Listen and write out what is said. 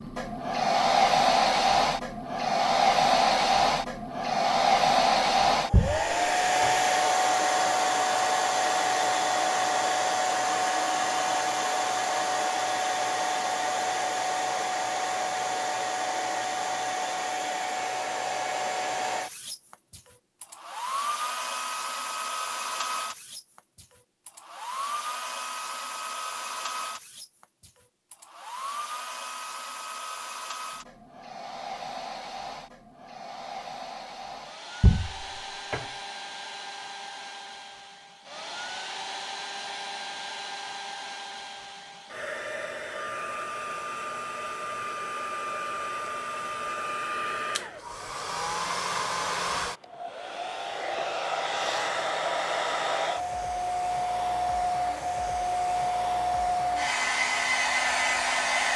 (no speech)